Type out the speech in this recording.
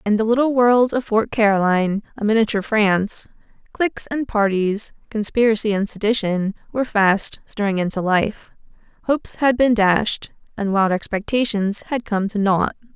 In the little world of Fort Caroline, a miniature France, cliques and parties, conspiracy and sedition were fast stirring into life. Hopes had been dashed, and wild expectations had come to naught.